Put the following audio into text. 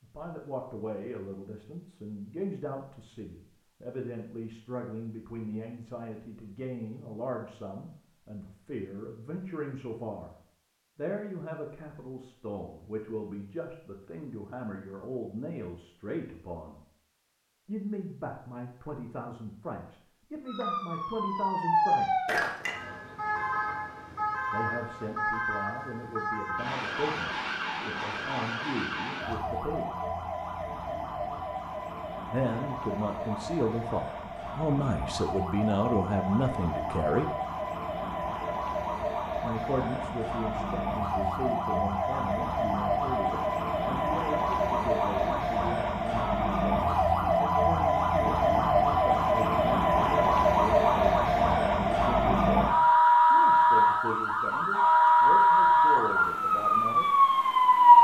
The pilot walked away a little distance and gazed out to sea, evidently struggling between the anxiety to gain a large sum and the fear of venturing so far. There you have a capital stone, which will be just the thing to hammer your old nails straight upon. Give me back my 20,000 francs. Give me back my 20,000 francs. They have sent people out, and it would be a bad business if they found you with the police. Anne could not conceal the thought. How nice it would be now to have nothing to carry. In accordance with the instructions received from Montgomery, he went earlier, and